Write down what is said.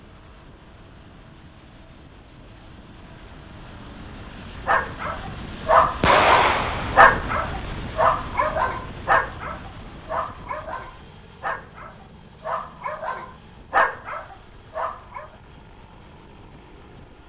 (no speech)